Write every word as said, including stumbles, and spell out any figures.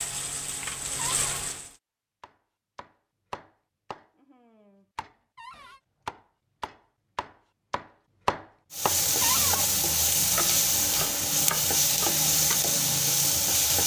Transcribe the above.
(no speech)